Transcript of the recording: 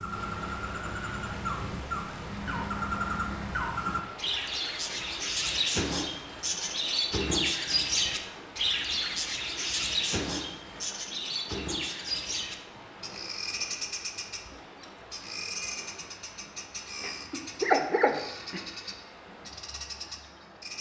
(no speech)